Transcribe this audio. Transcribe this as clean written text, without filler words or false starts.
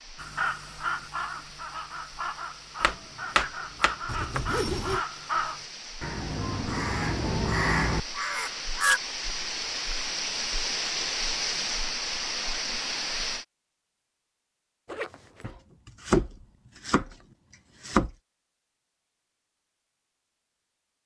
(no speech)